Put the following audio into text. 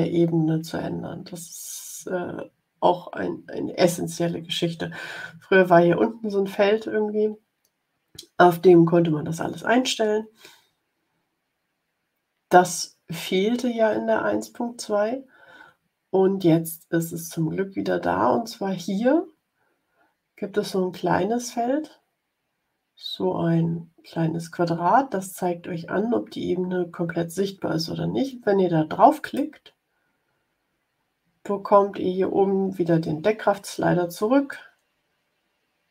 Ebene zu ändern. Das ist auch eine essentielle Geschichte. Früher war hier unten so ein Feld irgendwie, auf dem konnte man das alles einstellen. Das fehlte ja in der 1.2 und jetzt ist es zum Glück wieder da, und zwar hier gibt es so ein kleines Feld, so ein kleines Quadrat, das zeigt euch an, ob die Ebene komplett sichtbar ist oder nicht. Wenn ihr da draufklickt, bekommt ihr hier oben wieder den Deckkraftslider zurück.